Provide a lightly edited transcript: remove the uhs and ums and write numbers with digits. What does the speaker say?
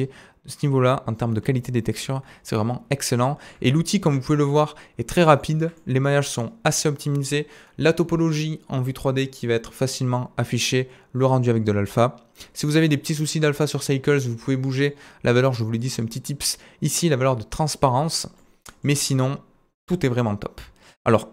ce niveau-là, en termes de qualité des textures, c'est vraiment excellent. Et l'outil, comme vous pouvez le voir, est très rapide. Les maillages sont assez optimisés. La topologie en vue 3D qui va être facilement affichée, le rendu avec de l'alpha. Si vous avez des petits soucis d'alpha sur Cycles, vous pouvez bouger la valeur, je vous l'ai dit, c'est un petit tips. Ici, la valeur de transparence. Mais sinon, tout est vraiment top. Alors,